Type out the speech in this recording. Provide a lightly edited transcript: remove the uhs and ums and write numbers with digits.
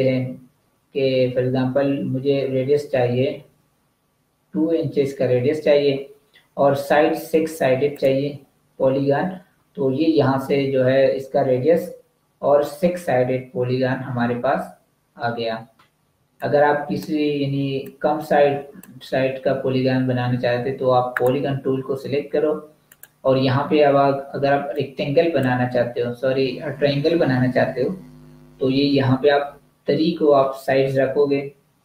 कि for example मुझे radius चाहिए 2 इंचेस का रेडियस चाहिए और साइड 6 साइडेड चाहिए पॉलीगन, तो ये यहाँ से जो है इसका रेडियस और 6 साइडेड पॉलीगन हमारे पास आ गया। अगर आप किसी यानी कम साइड का पॉलीगन बनाना चाहते तो आप पॉलीगन टूल को सिलेक्ट करो और यहाँ पे अब अगर आप रेक्टेंगल बनाना चाहते हो, सॉरी ट्रायंगल बनाना चाहते हो, तो ये यहाँ पे आप 3 को आप साइड्स रखोगे